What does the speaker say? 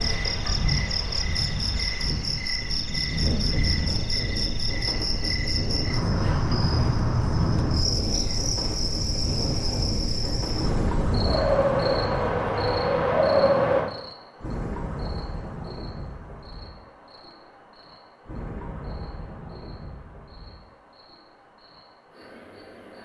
(no speech)